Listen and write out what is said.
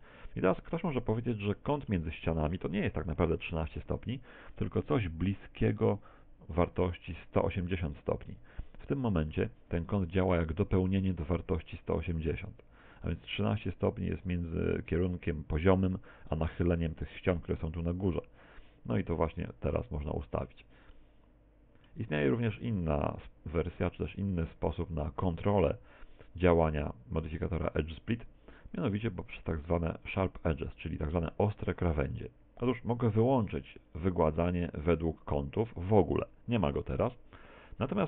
I teraz ktoś może powiedzieć, że kąt między ścianami to nie jest tak naprawdę 13 stopni, tylko coś bliskiego wartości 180 stopni. W tym momencie ten kąt działa jak dopełnienie do wartości 180. A więc 13 stopni jest między kierunkiem poziomym, a nachyleniem tych ścian, które są tu na górze. No i to właśnie teraz można ustawić. Istnieje również inna wersja, czy też inny sposób na kontrolę działania modyfikatora Edge Split, mianowicie poprzez tak zwane Sharp Edges, czyli tak zwane ostre krawędzie. Otóż mogę wyłączyć wygładzanie według kątów w ogóle. Nie ma go teraz. Natomiast